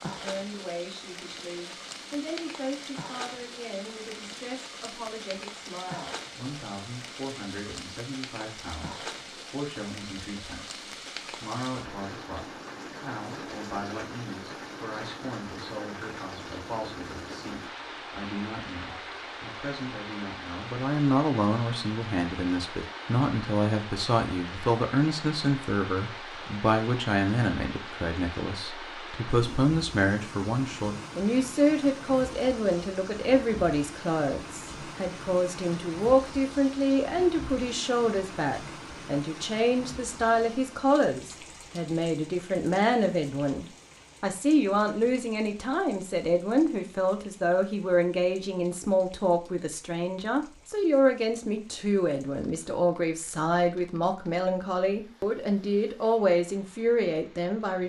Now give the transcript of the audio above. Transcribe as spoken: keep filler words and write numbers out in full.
the only way she could leave. And then he faced his father again with a distressed, apologetic smile. One thousand four hundred and seventy-five pounds, four shillings and three cents. Tomorrow at twelve o'clock. How, or by what means, for I scorn to sully her cause by falsehood or deceit, I do not know. At present I do not know, but I am not alone or single-handed in this bit, not until I have besought you, with all the earnestness and fervour by which I am animated, cried Nicholas, to postpone this marriage for one short... The new suit had caused Edwin to look at everybody's clothes, had caused him to walk differently and to put his shoulders back, and to change the style of his collars, had made a different man of Edwin. I see you aren't losing any time, said Edwin, who felt as though he were engaging in small talk with a stranger. So you're against me too, Edwin, Mister Orgreave sighed with mock melancholy, would and did always infuriate them by